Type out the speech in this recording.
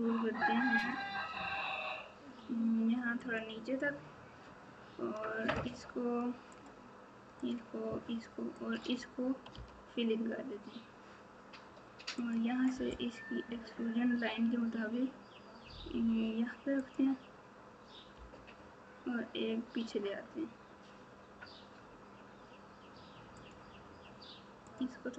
फूल करते हैं यहाँ थोड़ा नीचे तक, और इसको फिलिंग कर देते हैं। और यहाँ से इसकी एक्सट्रूजन लाइन के मुताबिक यहाँ पे रखते हैं और एक पीछे ले आते हैं। इसको